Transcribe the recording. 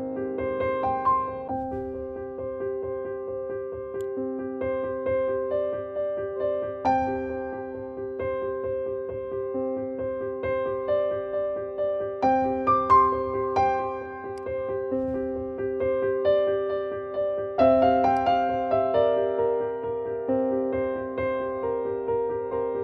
(no speech)